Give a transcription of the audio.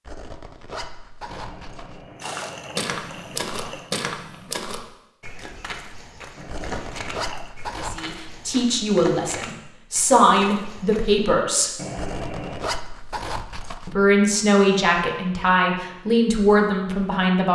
Teach you a lesson. Sign the papers. Cooper in snowy jacket and tie leaned toward them from behind the bar.